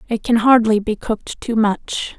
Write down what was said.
It can hardly be cooked too much.